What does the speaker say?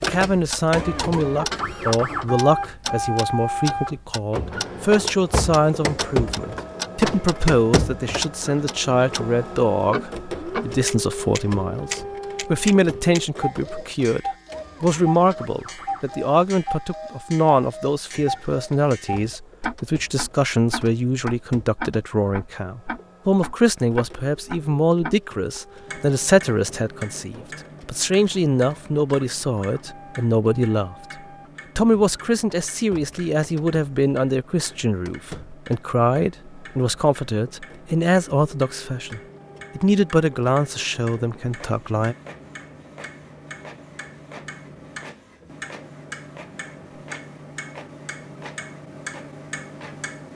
Kevin assigned to Tommy Luck, or The Luck as he was more frequently called, first showed signs of improvement. Pippin proposed that they should send the child to Red Dog, a distance of 40 miles, where female attention could be procured. It was remarkable that the argument partook of none of those fierce personalities with which discussions were usually conducted at Roaring Cow. The form of christening was perhaps even more ludicrous than the satirist had conceived, but strangely enough nobody saw it and nobody laughed. Tommy was christened as seriously as he would have been under a Christian roof, and cried and was comforted in as orthodox fashion. It needed but a glance to show them Kentucky.